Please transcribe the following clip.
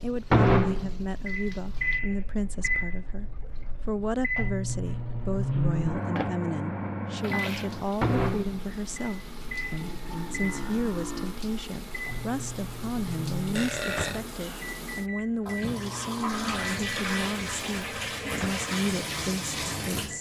it would probably have met a rebuff from the princess part of her. For what a perversity, both royal and feminine, she wanted all the freedom for herself. Since here was temptation, thrust upon him when least expected, and when the way was so narrow he could not escape, he must meet it face to face.